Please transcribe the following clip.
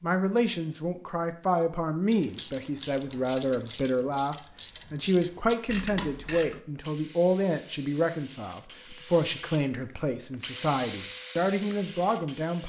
"My relations won't cry fie upon me," Becky said with rather a bitter laugh, and she was quite contented to wait until the old aunt should be reconciled before she claimed her place in society. Starting in his brougham down